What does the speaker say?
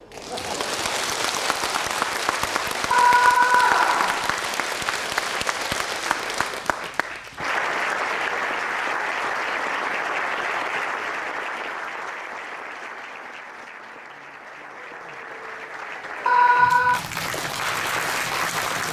(no speech)